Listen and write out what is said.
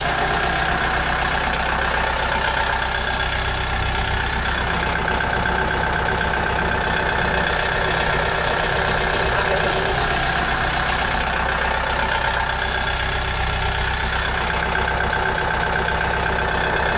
(no speech)